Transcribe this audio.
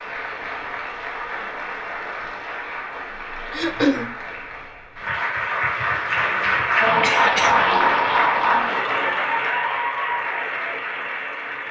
(no speech)